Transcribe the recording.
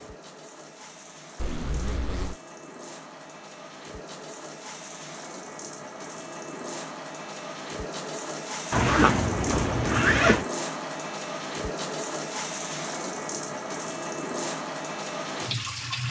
(no speech)